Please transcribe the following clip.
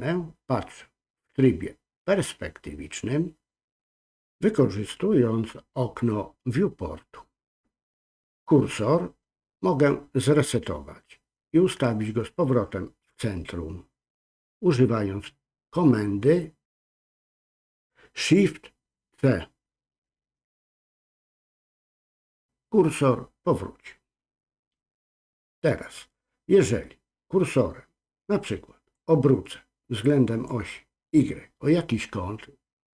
patrzę w trybie perspektywicznym, wykorzystując okno viewportu. Kursor mogę zresetować i ustawić go z powrotem w centrum, używając komendy Shift-C. Kursor powróci. Teraz, jeżeli kursorem na przykład obrócę względem osi Y o jakiś kąt,